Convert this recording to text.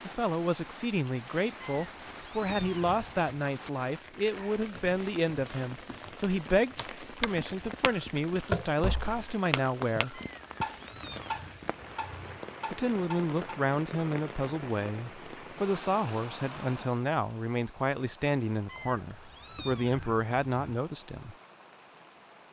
The fellow was exceedingly grateful, for had he lost that ninth life it would have been the end of him, so he begged permission to furnish me with the stylish costume I now wear." The Tin Woodman looked round him in a puzzled way, for the Sawhorse had until now remained quietly standing in a corner, where the emperor had not noticed him.